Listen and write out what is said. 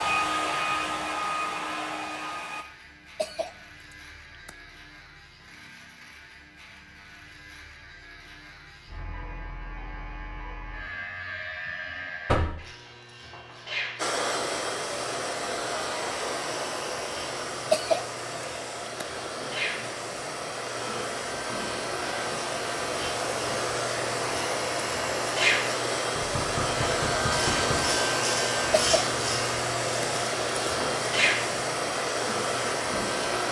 (no speech)